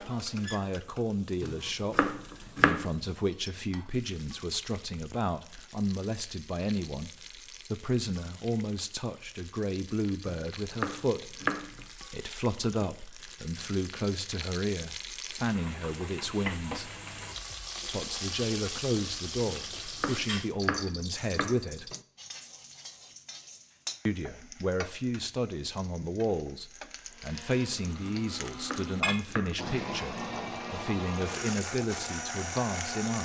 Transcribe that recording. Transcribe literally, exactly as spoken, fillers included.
passing by a corn dealer's shop, in front of which a few pigeons were strutting about, unmolested by anyone, the prisoner almost touched a grey-blue bird with her foot. It fluttered up and flew close to her ear, fanning her with its wings. But the jailer closed the door, pushing the old woman's head with it. Studio, where a few studies hung on the walls, and facing the easel stood an unfinished picture, a feeling of inability to advance in art.